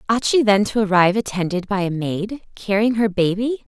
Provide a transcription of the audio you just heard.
Ought she then to arrive attended by a maid, carrying her baby?